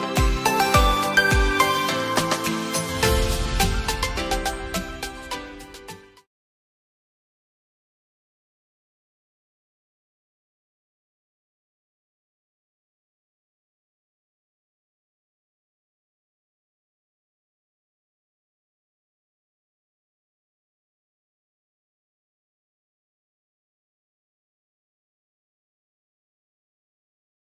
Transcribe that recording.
(no speech)